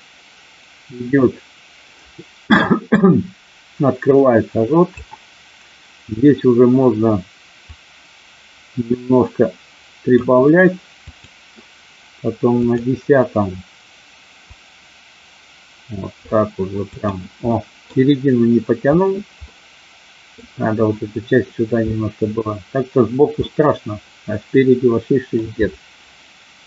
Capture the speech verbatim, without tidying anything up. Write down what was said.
идет, открывается рот. Здесь уже можно немножко прибавлять. Потом на десятом. Вот так уже прям. О, середину не потянул. Надо вот эту часть сюда немножко было. Так-то сбоку страшно, а спереди вообще пиздец.